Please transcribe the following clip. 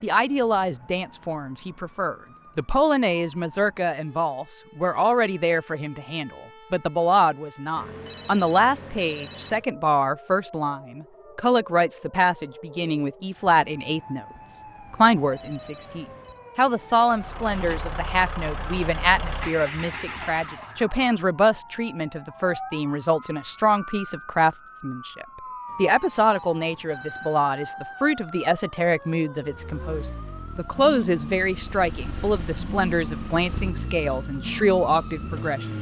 the idealized dance forms he preferred. The Polonaise, mazurka, and valse were already there for him to handle, but the ballade was not. On the last page, second bar, first line, Kullak writes the passage beginning with E-flat in 8th notes, Klindworth in 16th. How the solemn splendors of the half-note weave an atmosphere of mystic tragedy. Chopin's robust treatment of the first theme results in a strong piece of craftsmanship. The episodical nature of this ballade is the fruit of the esoteric moods of its composer. The close is very striking, full of the splendors of glancing scales and shrill octave progression.